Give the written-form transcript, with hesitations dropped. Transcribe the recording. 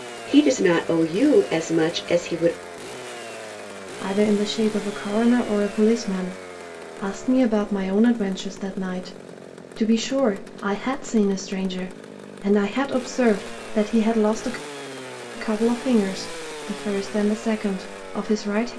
He does not owe you as much as he would, either in the shape of a coroner or a policeman, asked me about my own adventures that night. To be sure, I had seen a stranger, and I had observed that he had lost a couple of fingers, the first and the second, of his right